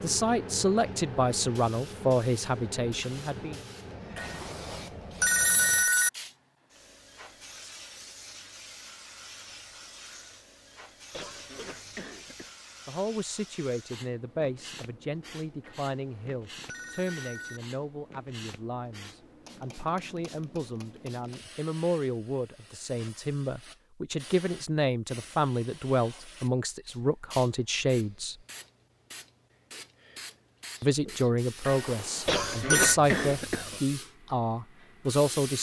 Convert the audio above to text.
The site selected by Sir Ranulf for his habitation had been... The hall was situated near the base of a gently declining hill, terminating a noble avenue of limes, and partially embosomed in an immemorial wood of the same timber, which had given its name to the family that dwelt amongst its rook-haunted shades. Visit during a progress, and his cipher, E.R., was also